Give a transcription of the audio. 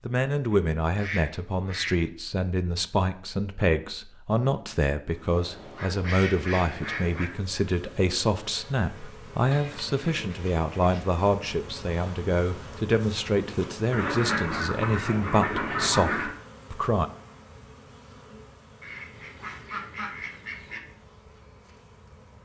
The men and women I have met upon the streets and in the spikes and pegs are not there because, as a mode of life, it may be considered a soft snap. I have sufficiently outlined the hardships they undergo to demonstrate that their existence is anything but soft crime.